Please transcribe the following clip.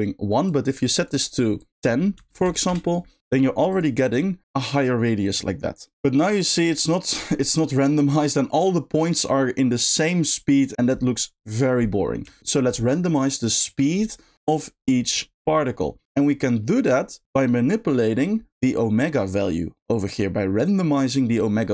1, but if you set this to 10, for example, then you're already getting a higher radius like that. But now you see it's not randomized and all the points are in the same speed, and that looks very boring. So let's randomize the speed of each particle. And we can do that by manipulating the omega value over here, by randomizing the omega